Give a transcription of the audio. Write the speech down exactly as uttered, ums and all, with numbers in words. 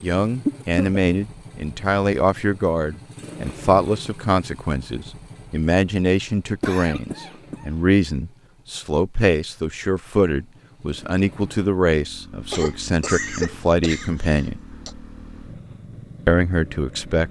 Young, animated, entirely off your guard, and thoughtless of consequences, imagination took the reins, and reason, slow-paced though sure-footed, was unequal to the race of so eccentric and flighty a companion, preparing her to expect